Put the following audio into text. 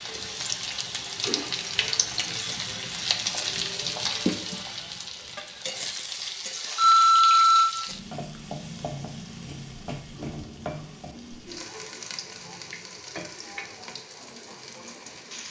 (no speech)